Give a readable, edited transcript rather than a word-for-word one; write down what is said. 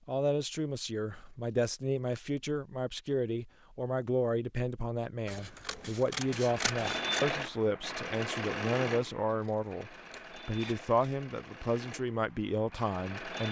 All that is true, monsieur. My destiny, my future, my obscurity, or my glory depend upon that man. And what do you draw from that? Joseph's lips to answer that none of us are immortal, but he bethought him that the pleasantry might be ill-timed, and